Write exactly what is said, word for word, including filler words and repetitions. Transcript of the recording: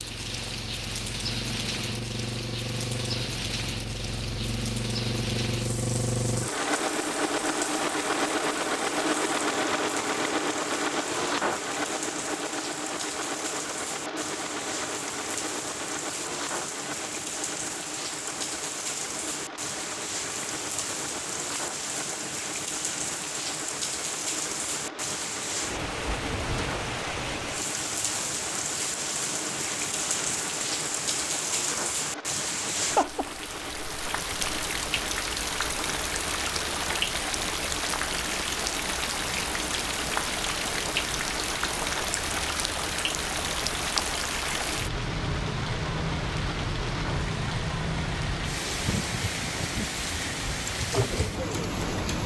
(no speech)